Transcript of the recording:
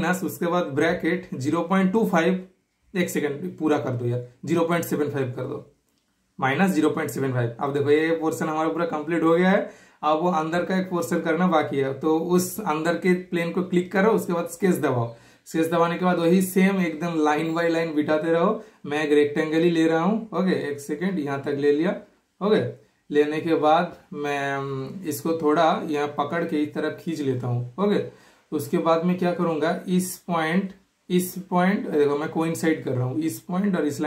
उसके बाद ब्रैकेट 0.25 एक सेकेंड पूरा कर दो यार, 0.75 कर दो माइनस 0.75। अब देखो ये पोर्शन हमारा पूरा कंप्लीट हो गया है। अब वो अंदर का एक पोर्शन करना बाकी है, तो उस अंदर के प्लेन को क्लिक करो, उसके बाद स्केच दबाओ। स्केच दबाने के बाद वही सेम एकदम लाइन बाय लाइन बिठाते रहो। मैं एक रेक्टेंगल ही ले रहा हूँ। ओके, एक सेकेंड यहाँ तक ले लिया। ओके, लेने के बाद मैं इसको थोड़ा यहाँ पकड़ के इस तरफ खींच लेता हूँ। ओके, उसके बाद मैं क्या करूंगा, इस पॉइंट देखो मैं कोइंसाइड कर रहा हूँ, इस पॉइंट और इस